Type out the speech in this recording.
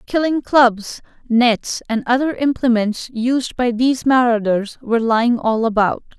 killing clubs, nets, and other implements used by these marauders were lying all about.